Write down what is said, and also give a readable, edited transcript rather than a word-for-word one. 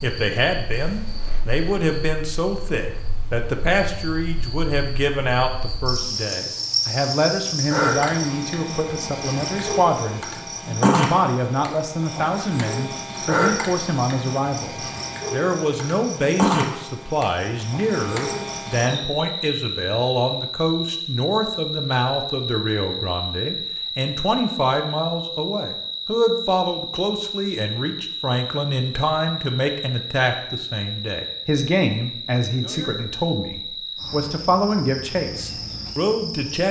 If they had been, they would have been so thick that the pasturage would have given out the first day. I have letters from him desiring me to equip a supplementary squadron and raise a body of not less than 1,000 men to reinforce him on his arrival. There was no base of supplies nearer than Point Isabel on the coast north of the mouth of the Rio Grande and 25 miles away. Hood followed closely and reached Franklin in time to make an attack the same day. His game, as he'd secretly told me, was to follow and give chase. Rode to